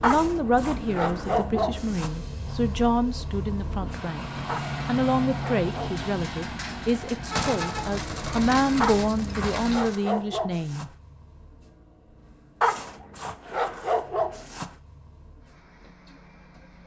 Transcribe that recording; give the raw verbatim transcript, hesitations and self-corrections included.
Among the rugged heroes of the British Marine, Sir John stood in the front rank, and along with Drake, his relative, is extolled as "a man born for the honour of the English name."